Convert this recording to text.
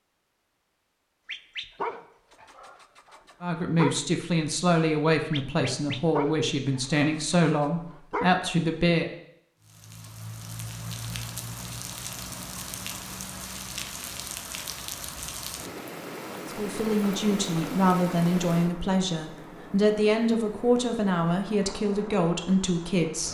Margaret moved stiffly and slowly away from the place in the hall where she had been standing so long, out through the bare... fulfilling a duty rather than enjoying a pleasure, and at the end of a quarter of an hour he had killed a goat and 2 kids.